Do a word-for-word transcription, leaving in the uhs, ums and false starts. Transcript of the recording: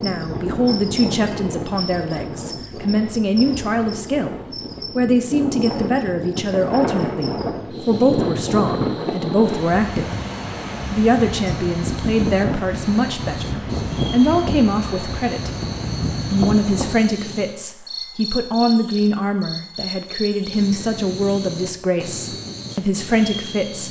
Now behold the two chieftains upon their legs, commencing a new trial of skill, where they seemed to get the better of each other alternately, for both were strong, and both were active. The other champions played their parts much better, and all came off with credit. In one of his frantic fits, he put on the green armor that had created him such a world of disgrace. In his frantic fits,